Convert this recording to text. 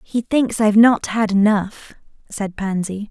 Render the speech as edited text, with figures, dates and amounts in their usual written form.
He thinks I've not had enough, said Pansy.